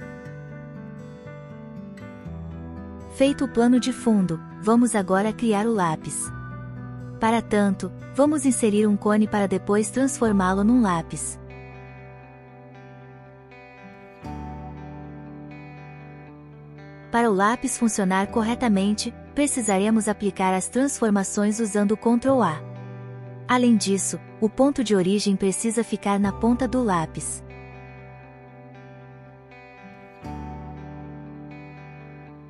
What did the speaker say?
Feito o plano de fundo, vamos agora criar o lápis. Para tanto, vamos inserir um cone para depois transformá-lo num lápis. Para o lápis funcionar corretamente, precisaremos aplicar as transformações usando o Ctrl A. Além disso, o ponto de origem precisa ficar na ponta do lápis.